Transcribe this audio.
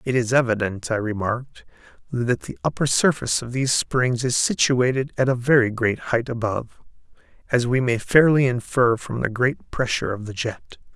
"It is evident," I remarked, "that the upper surface of these springs is situated at a very great height above, as we may fairly infer from the great pressure of the jet."